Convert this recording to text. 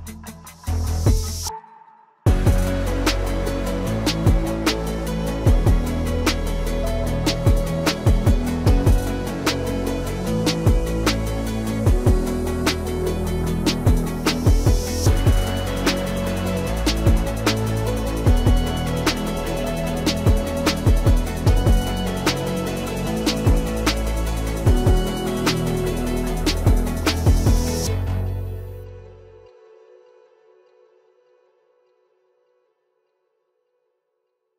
(no speech)